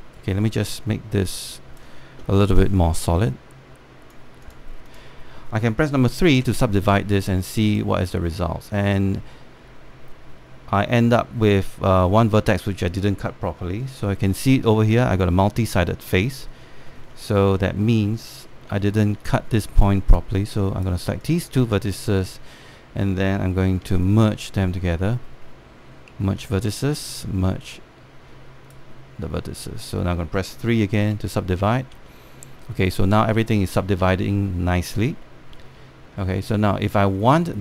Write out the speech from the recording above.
Okay, let me just make this a little bit more solid. I can press number 3 to subdivide this and see what is the results, and I end up with one vertex which I didn't cut properly. So I can see it over here. I got a multi-sided face, so that means I didn't cut this point properly. So I'm going to select these 2 vertices, and then I'm going to merge them together. Merge vertices, merge the vertices. So now I'm going to press 3 again to subdivide. Okay, so now everything is subdividing nicely. Okay, so now if I want